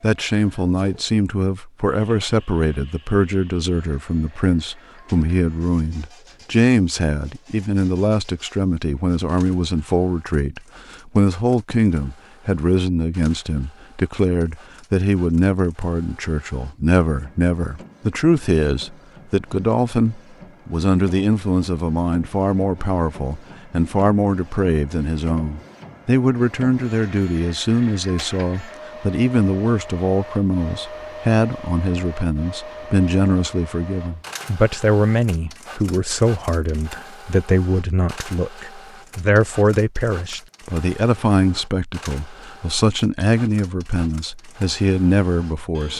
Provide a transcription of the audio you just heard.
That shameful night seemed to have forever separated the perjured deserter from the prince whom he had ruined. James had, even in the last extremity, when his army was in full retreat, when his whole kingdom had risen against him, declared that he would never pardon Churchill. Never, never. The truth is that Godolphin was under the influence of a mind far more powerful and far more depraved than his own. They would return to their duty as soon as they saw that even the worst of all criminals had, on his repentance, been generously forgiven. But there were many who were so hardened that they would not look. Therefore they perished. By the edifying spectacle of such an agony of repentance as he had never before seen.